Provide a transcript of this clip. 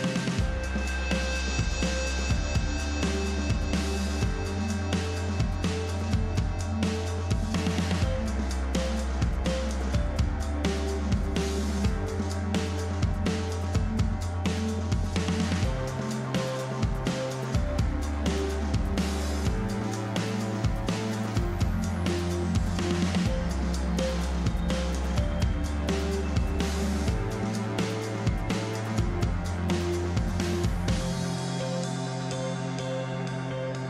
(no speech)